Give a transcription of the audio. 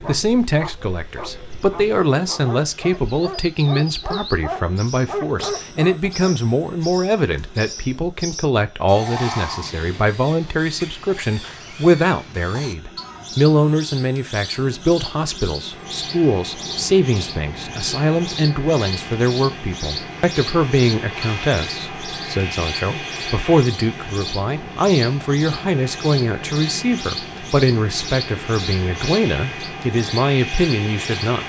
the same tax collectors, but they are less and less capable of taking men's property from them by force, and it becomes more and more evident that people can collect all that is necessary by voluntary subscription without their aid. Mill owners and manufacturers build hospitals, schools, savings banks, asylums, and dwellings for their workpeople. "The fact of her being a countess," said Sancho, before the duke could reply, "I am, for your highness, going out to receive her. But in respect of her being a duenna, it is my opinion you should not.